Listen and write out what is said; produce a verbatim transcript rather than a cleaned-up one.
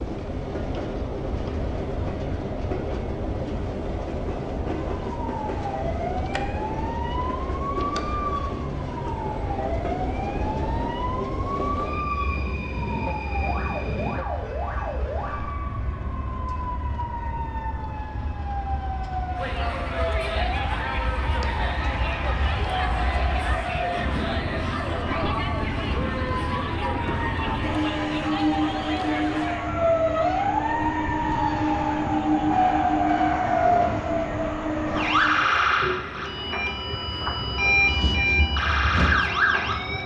(no speech)